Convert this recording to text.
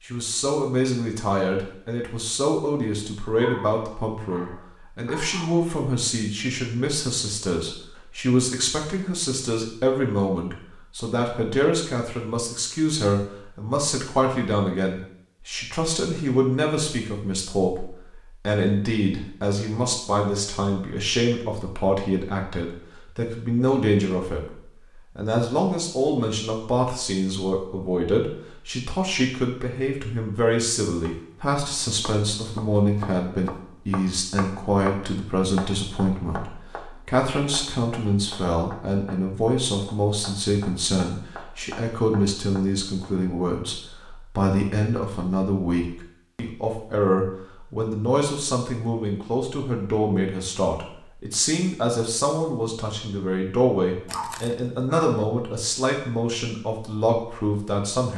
She was so amazingly tired, and it was so odious to parade about the pump room, and if she moved from her seat she should miss her sisters. She was expecting her sisters every moment, so that her dearest Catherine must excuse her and must sit quietly down again. She trusted he would never speak of Miss Thorpe, and indeed, as he must by this time be ashamed of the part he had acted, there could be no danger of it. And as long as all mention of bath scenes were avoided, she thought she could behave to him very civilly. Past the suspense of the morning had been eased and quiet to the present disappointment. Catherine's countenance fell, and in a voice of most sincere concern, she echoed Miss Tilney's concluding words, "By the end of another week." Of error, when the noise of something moving close to her door made her start. It seemed as if someone was touching the very doorway, and in another moment a slight motion of the lock proved that some